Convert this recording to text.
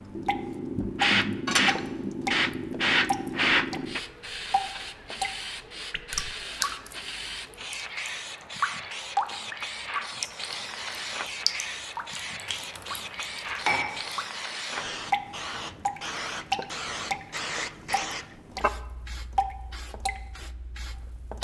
(no speech)